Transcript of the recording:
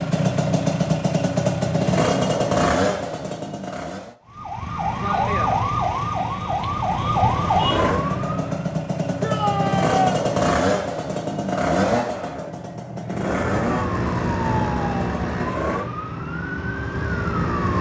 (no speech)